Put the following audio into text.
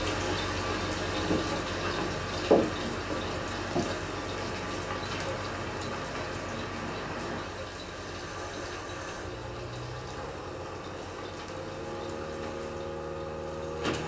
(no speech)